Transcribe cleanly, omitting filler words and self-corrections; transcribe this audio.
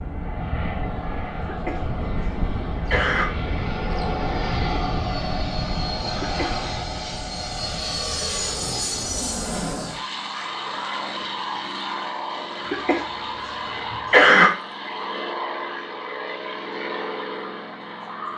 (no speech)